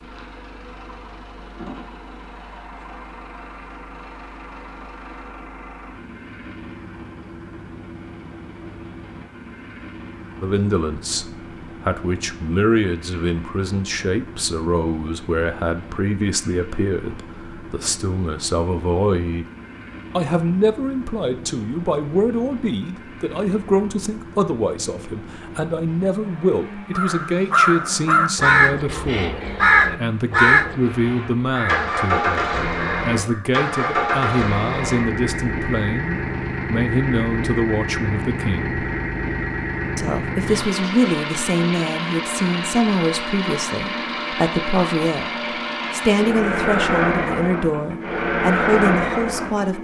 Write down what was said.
Of indolence, at which myriads of imprisoned shapes arose where had previously appeared the stillness of a void. I have never implied to you by word or deed that I have grown to think otherwise of him, and I never will. It was a gate she had seen somewhere before, and the gate revealed the man to her, as the gate of Ahimaaz in the distant plain made him known to the watchman of the king. So, if this was really the same man he had seen some hours previously at the Poivriere, standing on the threshold of the inner door and holding the whole squad of